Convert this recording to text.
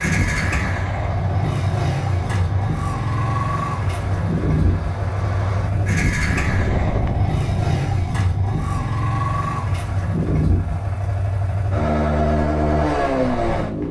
(no speech)